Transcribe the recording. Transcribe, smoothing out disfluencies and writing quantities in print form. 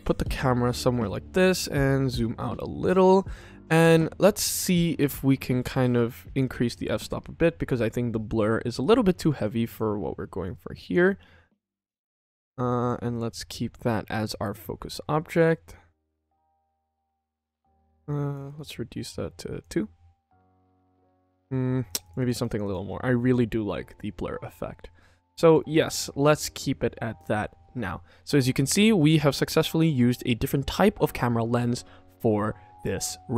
put the camera somewhere like this and zoom out a little. And let's see if we can kind of increase the f-stop a bit, because I think the blur is a little bit too heavy for what we're going for here. And let's keep that as our focus object. Let's reduce that to 2. Maybe something a little more. I really do like the blur effect. So yes, let's keep it at that now. So as you can see, we have successfully used a different type of camera lens for this